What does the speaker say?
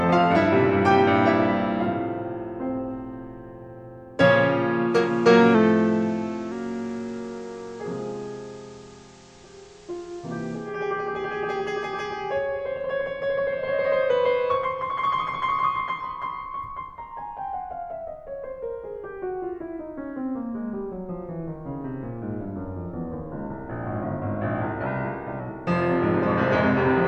(no speech)